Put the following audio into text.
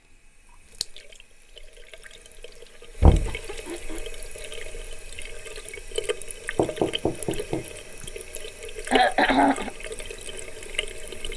(no speech)